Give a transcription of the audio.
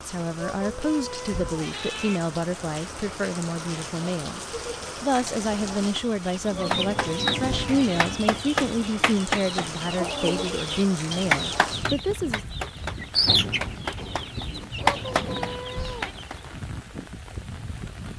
however, are opposed to the belief that female butterflies prefer the more beautiful males. Thus, as I have been assured by several collectors, fresh females may frequently be seen paired with battered, faded, or dingy males. But this is...